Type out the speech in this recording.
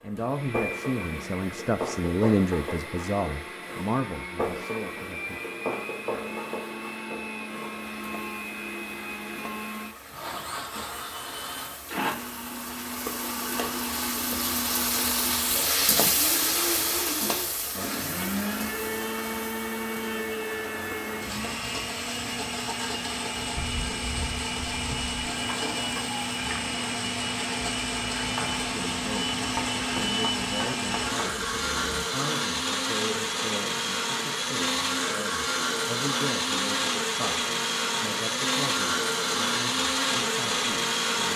And all who had seen him selling stuffs in the linen-draper's bazaar marveled what his soul could have picked. Every day he went to the spot, and got the pleasure.